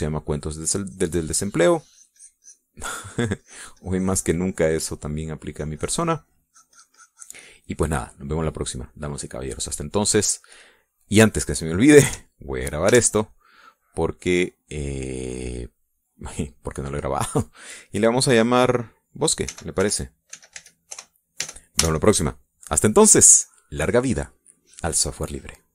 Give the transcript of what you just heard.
se llama Cuentos del Desempleo. Hoy más que nunca eso también aplica a mi persona. Y pues nada, nos vemos la próxima, damas y caballeros. Hasta entonces, y antes que se me olvide, voy a grabar esto porque no lo he grabado. Y le vamos a llamar Bosque, ¿le parece? Nos vemos la próxima. Hasta entonces, larga vida al software libre.